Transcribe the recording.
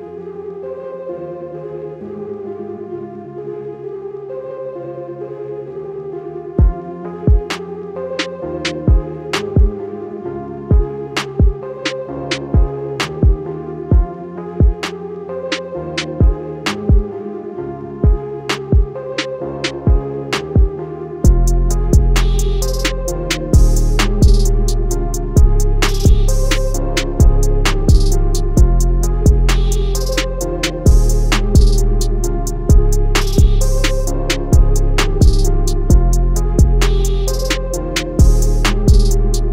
(no speech)